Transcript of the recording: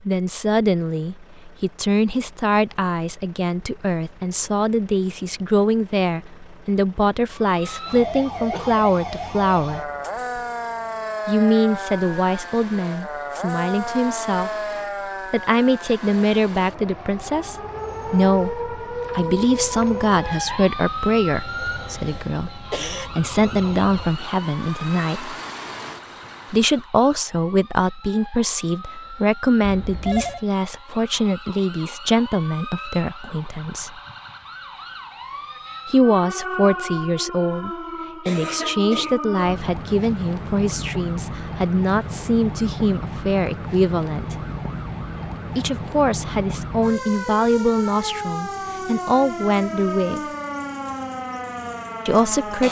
Then suddenly he turned his tired eyes again to earth and saw the daisies growing there and the butterflies flitting from flower to flower. "You mean," said the wise old man, smiling to himself, "that I may take the mirror back to the princess?" "No, I believe some god has heard our prayer," said the girl, "and sent them down from heaven in the night. They should also, without being perceived, recommend to these less fortunate ladies gentlemen of their acquaintance." He was 40 years old, and the exchange that life had given him for his dreams had not seemed to him a fair equivalent. Each, of course, had his own invaluable nostrum, and all went their way. He also